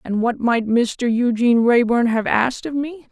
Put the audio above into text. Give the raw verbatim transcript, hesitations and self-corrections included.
And what might Mister Eugene Wrayburn have asked of me?